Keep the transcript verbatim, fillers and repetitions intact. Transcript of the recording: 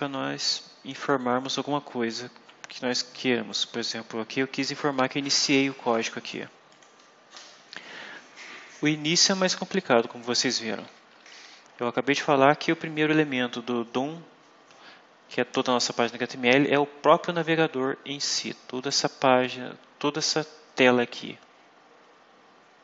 para nós informarmos alguma coisa que nós queiramos. Por exemplo, aqui eu quis informar que eu iniciei o código aqui. O início é mais complicado, como vocês viram. Eu acabei de falar que o primeiro elemento do D O M, que é toda a nossa página H T M L, é o próprio navegador em si. Toda essa página, toda essa tela aqui.